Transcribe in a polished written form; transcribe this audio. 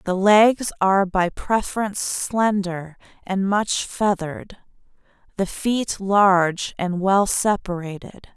The legs are by preference slender and much feathered, the feet large and well separated.